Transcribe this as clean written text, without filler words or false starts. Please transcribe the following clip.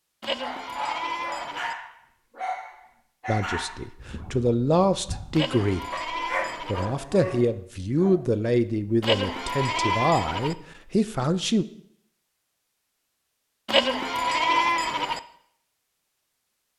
Majesty, to the last degree. But after he had viewed the lady with an attentive eye, he found she